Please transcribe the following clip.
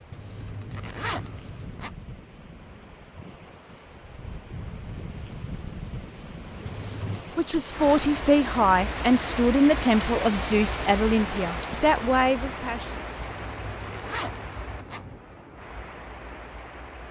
which was 40 feet high and stood in the temple of Zeus at Olympia. That wave of passion